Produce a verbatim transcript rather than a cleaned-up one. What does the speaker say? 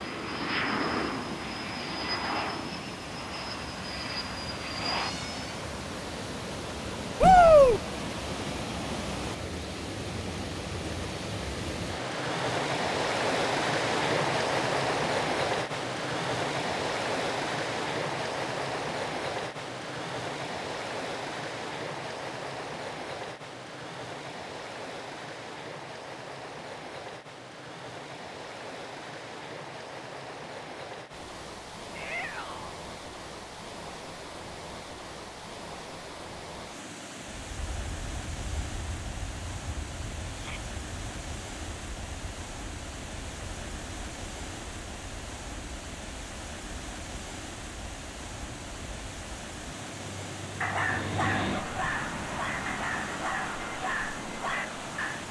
(no speech)